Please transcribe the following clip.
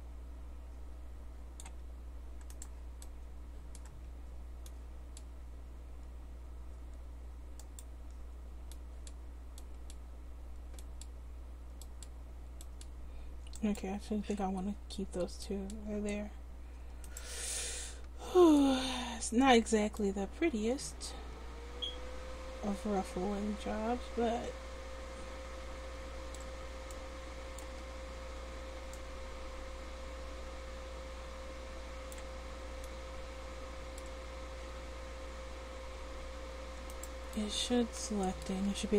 Okay, I think I want to keep those two right there. It's not exactly the prettiest of ruffling jobs, but it should select it. It should be